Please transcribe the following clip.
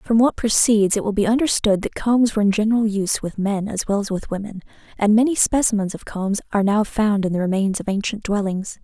From what precedes, it will be understood that combs were in general use with men as well as with women, and many specimens of combs are now found in the remains of ancient dwellings.